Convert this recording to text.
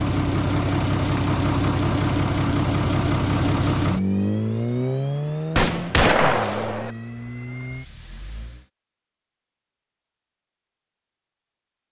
(no speech)